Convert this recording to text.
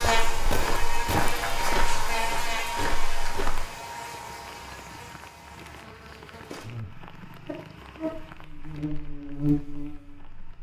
(no speech)